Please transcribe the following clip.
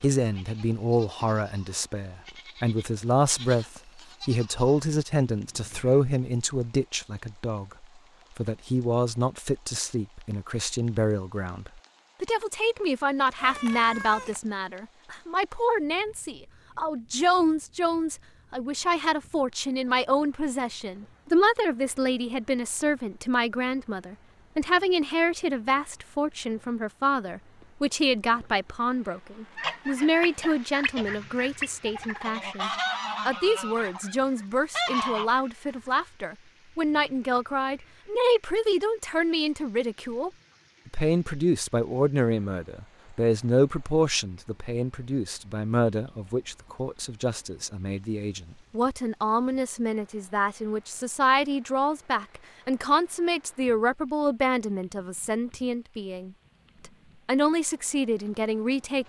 His end had been all horror and despair, and with his last breath he had told his attendants to throw him into a ditch like a dog, for that he was not fit to sleep in a Christian burial ground. The devil take me if I'm not half mad about this matter. My poor Nancy! Oh, Jones, Jones, I wish I had a fortune in my own possession. The mother of this lady had been a servant to my grandmother, and having inherited a vast fortune from her father, which he had got by pawnbroking, was married to a gentleman of great estate and fashion. At these words, Jones burst into a loud fit of laughter, when Nightingale cried, "Nay, prithee, don't turn me into ridicule." The pain produced by ordinary murder bears no proportion to the pain produced by murder of which the courts of justice are made the agent. What an ominous minute is that in which society draws back and consummates the irreparable abandonment of a sentient being. And only succeeded in getting retaken